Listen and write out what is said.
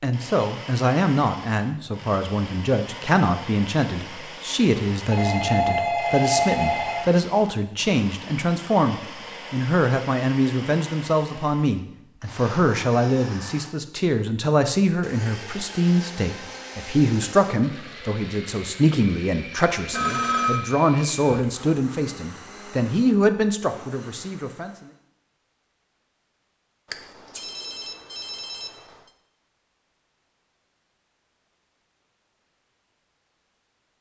And so, as I am not, and, so far as one can judge, cannot be enchanted, she it is that is enchanted, that is smitten, that is altered, changed, and transformed. In her have my enemies revenged themselves upon me, and for her shall I live in ceaseless tears until I see her in her pristine state. If he who struck him, though he did so sneakingly and treacherously, had drawn his sword and stood and faced him, then he who had been struck would have received offense.